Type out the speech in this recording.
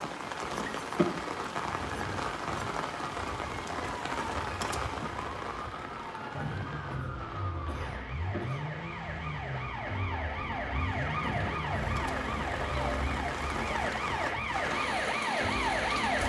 (no speech)